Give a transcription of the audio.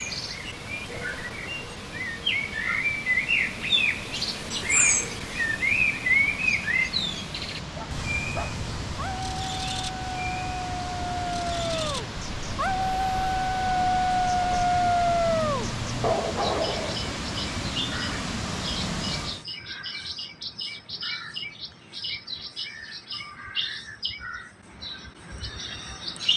(no speech)